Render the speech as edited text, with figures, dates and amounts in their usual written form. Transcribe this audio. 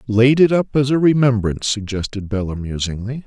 Laid it up as a remembrance, suggested Bella musingly.